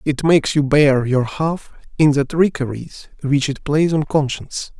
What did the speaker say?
It makes you bear your half in the trickeries which it plays on conscience.